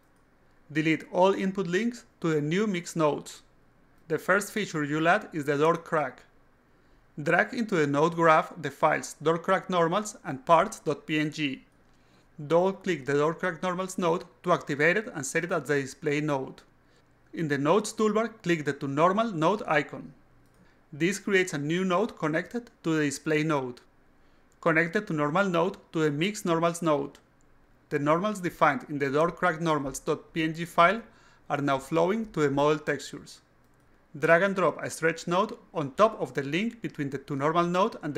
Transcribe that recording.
Delete all input links to the new mix nodes. The first feature you'll add is the door crack. Drag into the node graph the files doorcrackNormals and parts.png. Double-click the doorcrackNormals node to activate it and set it as the display node. In the Nodes toolbar, click the ToNormal node icon. This creates a new node connected to the display node. Connect the ToNormal node to the MixNormals node. The normals defined in the doorcrackNormals.png file are now flowing to the model textures. Drag and drop a stretch node on top of the link between the ToNormal node and the